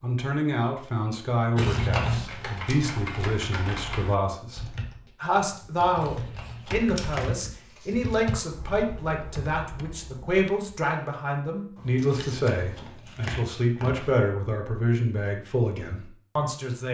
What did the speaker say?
On turning out, found sky overcast, a beastly position amidst crevasses. Hast thou, in the palace, any lengths of pipe like to that which the Quabos drag behind them? Needless to say, I shall sleep much better with our provision bag full again. Monsters there.